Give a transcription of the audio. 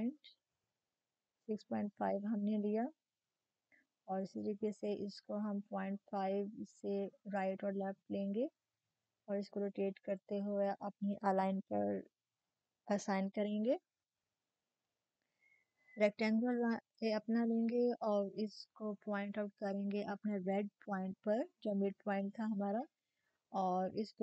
6.5 हमने लिया और इसी तरीके से इसको हम 0.5 से राइट और लेफ्ट लेंगे और इसको रोटेट करते हुए अपनी अलाइन पर असाइन करेंगे। रेक्टेंगल अपना लेंगे और इसको पॉइंट आउट करेंगे अपने रेड पॉइंट पर जो मिड पॉइंट था हमारा और इसको